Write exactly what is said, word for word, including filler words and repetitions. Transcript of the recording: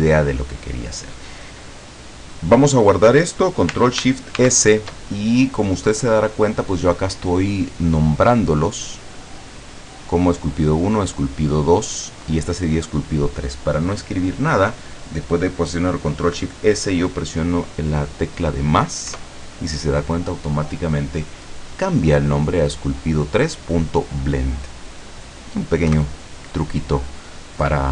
idea de lo que quería hacer. Vamos a guardar esto, control shift S, y como usted se dará cuenta, pues yo acá estoy nombrándolos como esculpido uno, esculpido dos, y esta sería esculpido tres. Para no escribir nada, después de presionar control shift S, yo presiono la tecla de más, y si se da cuenta, automáticamente cambia el nombre a esculpido tres punto blend. Un pequeño truquito para